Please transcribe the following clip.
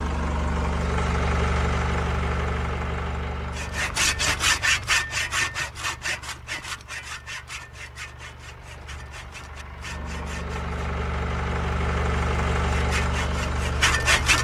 (no speech)